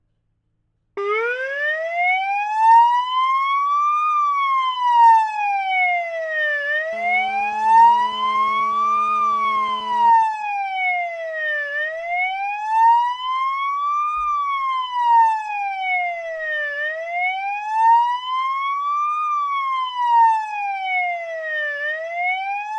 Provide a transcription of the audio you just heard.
(no speech)